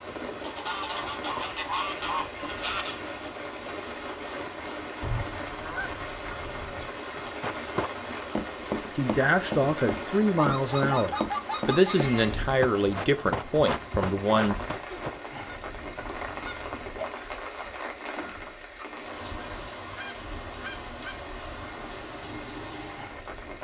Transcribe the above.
He dashed off at 3 miles an hour. But this is an entirely different point from the one...